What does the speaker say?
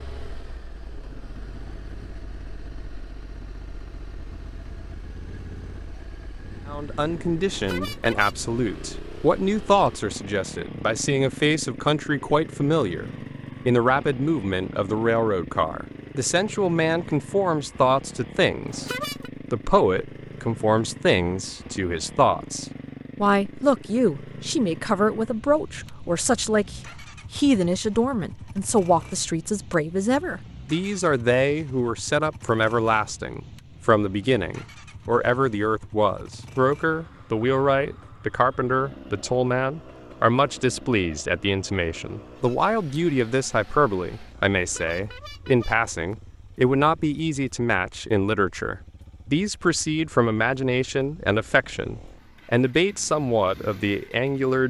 Unconditioned and absolute. What new thoughts are suggested by seeing a face of country quite familiar in the rapid movement of the railroad car? The sensual man conforms thoughts to things. The poet conforms things to his thoughts. Why, look you, she may cover it with a brooch, or such like heathenish adornment, and so walk the streets as brave as ever. These are they who were set up from everlasting, from the beginning, or ever the earth was. Broker, the wheelwright, the carpenter, the tollman, are much displeased at the intimation. The wild beauty of this hyperbole, I may say, in passing, it would not be easy to match in literature. These proceed from imagination and affection, and debate somewhat of the angular